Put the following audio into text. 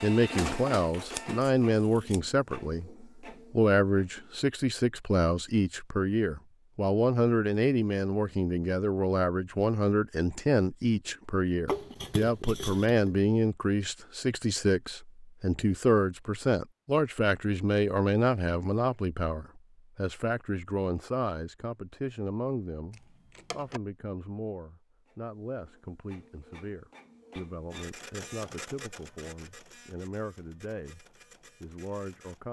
In making plows, 9 men working separately will average 66 plows each per year, while 180 men working together will average 110 each per year, the output per man being increased 66 2/3%. Large factories may or may not have monopoly power. As factories grow in size, competition among them often becomes more, not less, complete and severe. Development, if not the typical form in America today, is large or